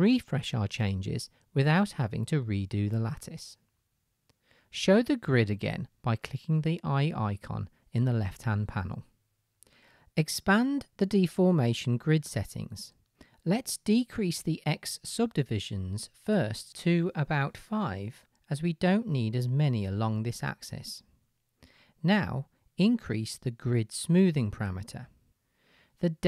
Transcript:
refresh our changes without having to redo the lattice. Show the grid again by clicking the eye icon in the left-hand panel. Expand the deformation grid settings. Let's decrease the X subdivisions first to about 5, as we don't need as many along this axis. Now increase the grid smoothing parameter. The